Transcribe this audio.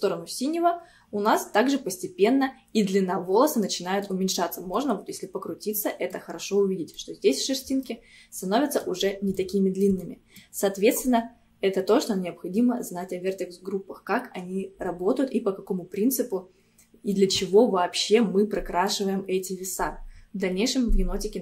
сторону синего, у нас также постепенно и длина волоса начинает уменьшаться. Можно, вот если покрутиться, это хорошо увидеть, что здесь шерстинки становятся уже не такими длинными. Соответственно, это то, что необходимо знать о вертекс-группах, как они работают и по какому принципу, и для чего вообще мы прокрашиваем эти веса. В дальнейшем в енотике